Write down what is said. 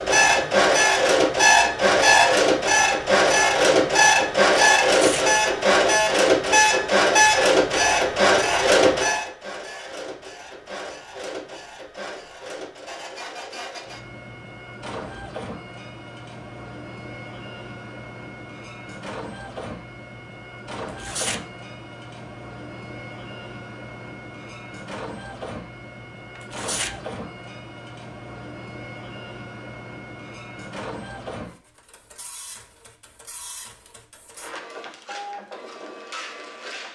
(no speech)